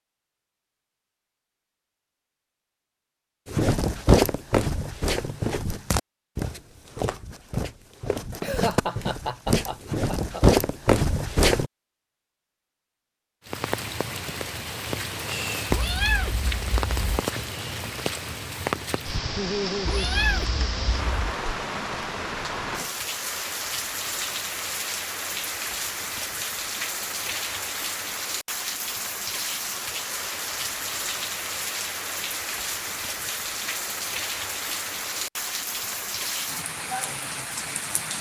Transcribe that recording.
(no speech)